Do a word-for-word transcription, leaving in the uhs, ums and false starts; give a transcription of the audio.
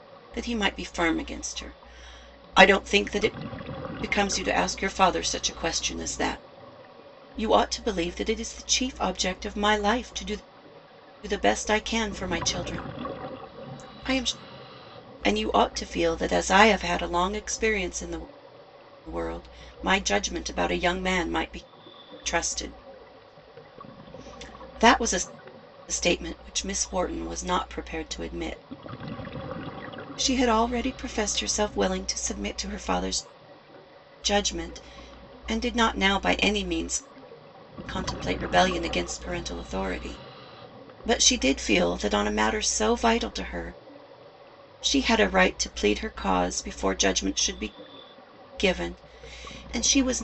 that he might be firm against her. "I don't think that it becomes you to ask your father such a question as that. You ought to believe that it is the chief object of my life to do the best I can for my children. I am, and you ought to feel that as I have had a long experience in the world, my judgment about a young man might be trusted." That was a statement which Miss Wharton was not prepared to admit. She had already professed herself willing to submit to her father's judgment, and did not now by any means contemplate rebellion against parental authority. But she did feel that on a matter so vital to her, she had a right to plead her cause before judgment should be given, and she was